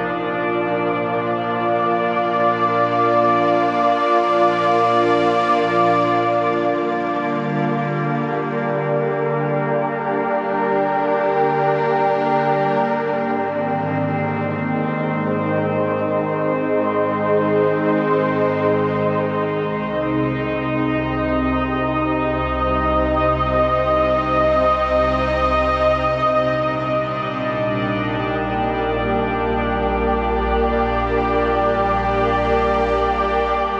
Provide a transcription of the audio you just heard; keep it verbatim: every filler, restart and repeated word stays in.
(no speech)